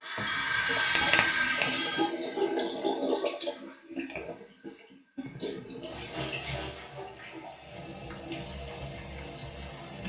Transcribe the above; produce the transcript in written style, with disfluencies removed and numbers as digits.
(no speech)